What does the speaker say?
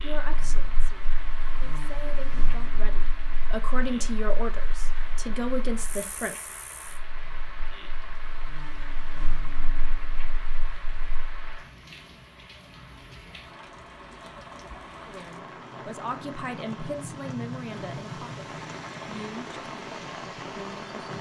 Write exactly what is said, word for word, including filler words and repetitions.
Your Excellency, they say they have got ready, according to your orders, to go against the French. Was occupied in penciling memoranda in a pocket.